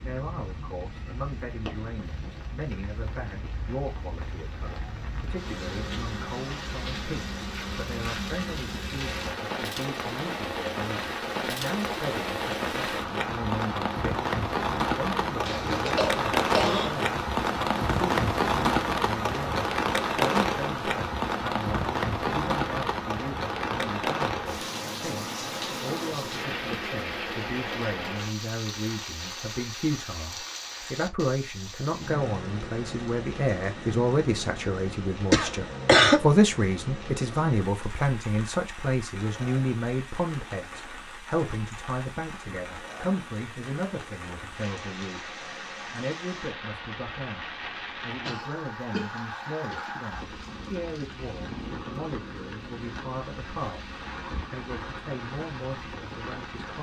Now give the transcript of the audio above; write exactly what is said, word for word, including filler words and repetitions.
There are, of course, among bedding geraniums, many of a bad raw quality of colour, particularly among cold summer heats, but there are so many diffuse colours that these are usually available, and now bedding is successful with more number of fish. One can look at regions have been futile. Evaporation cannot go on in places where the air is already saturated with moisture. For this reason, it is valuable for planting in such places as newly made pond heads, helping to tie the bank together. Comfrey is another thing with a terrible root, and every bit must be got out, as it will grow again from the smallest ground. If the air is warm, the molecules will be farther apart, and it will contain more moisture than it is